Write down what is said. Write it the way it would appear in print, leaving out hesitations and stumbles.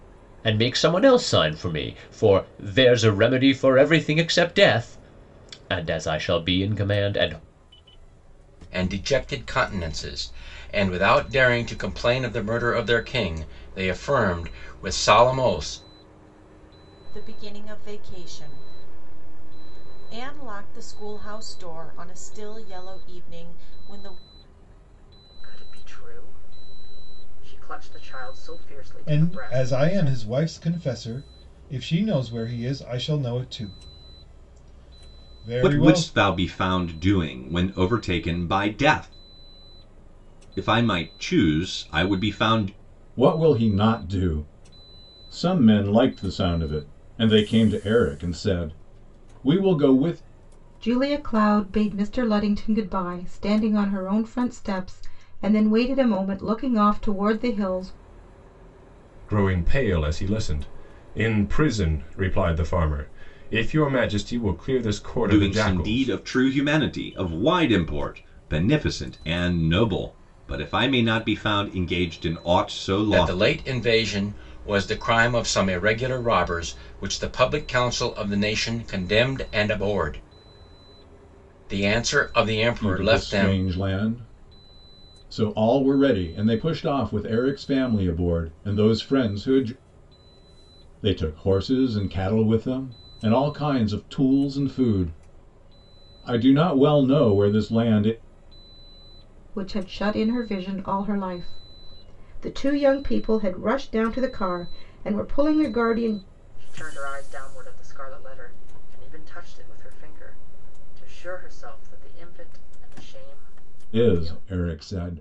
and make someone else sign for me, for there's a remedy for everything except death, and as I shall be in command and dejected countenances, and without daring to complain of the murder of their king, they affirmed with solemn oaths the beginning of vacation. Anne locked the schoolhouse door on a still yellow evening when the... Could it be true? She clutched the child so fiercely to her breast. And as I am his wife's confessor, if she knows where he is, I shall know it too. What wouldst thou be found doing when overtaken by death? If I might choose, I would be found... What will he not do? Some men liked the sound of it, and they came to Eric and said, "We will go with..." Julia Cloud bade Mr. Luddington goodbye, standing on her own front steps, and then waited a moment, looking off toward the hills. Growing pale as he listened. "In prison," replied the farmer, "if your majesty will clear this court of the jackals." Doing some deed of true humanity, of wide import, beneficent and noble. But if I may not be found engaged in aught so lawful... That the late invasion was the crime of some irregular robbers, which the public council of the nation condemned and abhorred. The answer of the emperor left them... strange land. So all were ready, and they pushed off with Eric's family aboard, and those friends who had... They took horses and cattle with them, and all kinds of tools and food. I do not well know where this land... which had shut in her vision all her life. The two young people had rushed down to the car, and were pulling their guardian... She turned her eyes downward at the scarlet letter, and even touched it with her finger, to assure herself that the infant and the shame... Eric said.